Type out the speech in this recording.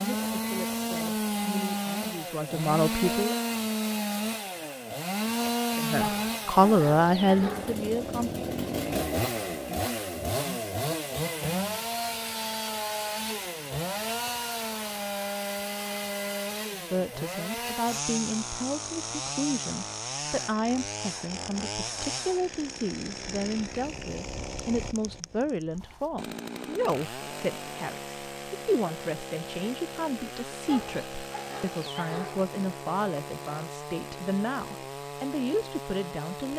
Lots of model people. Cholera, I had severe complications. But to think about being impelled to the conclusion that I am suffering from the particular disease therein dealt with in its most virulent form. No, said Harris. If you want rest and change, you can't beat a sea trip. Little science was in a far less advanced state than now, and they used to put it down to